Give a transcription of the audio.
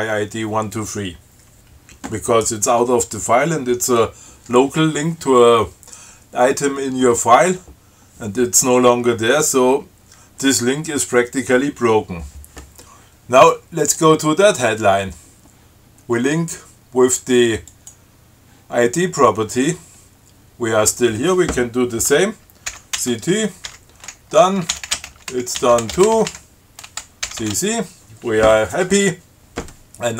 ID 123, because it's out of the file and it's a local link to an item in your file and it's no longer there, so this link is practically broken. Now let's go to that headline. We link with the ID property. We are still here, we can do the same. CT, done, it's done too. CC, we are happy. And